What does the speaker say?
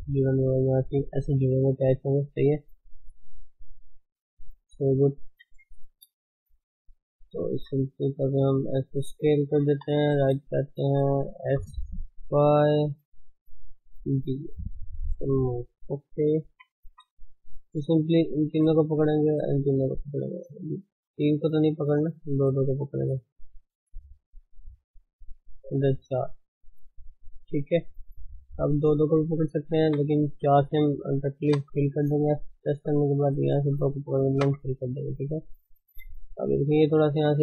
ऐसे जुड़ेंगे टाइप होंगे, सही है। So good. तो सिंपल कर हम ऐसे स्केल कर देते हैं, राइट करते हैं SYD ओके। तो सिंपली इन तीनों को पकड़ेंगे, इन तीनों को पकड़ेंगे, 3 को तो नहीं पकड़ना, 2 को पकड़ेंगे, इधर 4, ठीक है। अब 2 को भी पकड़ सकते हैं, लेकिन 4 से हम तकलीफ फिल कर देंगे। टेस्ट करने के बाद यहाँ से 2 को पकड़ेंगे, फिल कर देंगे, ठीक है। अब देखिए थोड़ा सा यहाँ से